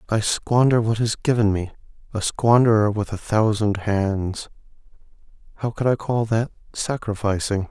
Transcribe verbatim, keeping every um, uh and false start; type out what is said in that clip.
I squander what is given me, a squanderer with a thousand hands. How could I call that sacrificing?